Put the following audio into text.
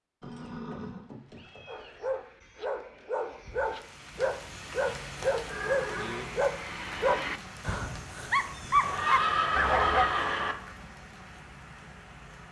(no speech)